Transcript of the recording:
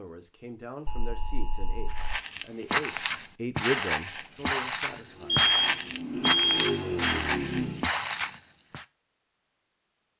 followers came down from their seats and ate, and the apes ate with them till they were satisfied.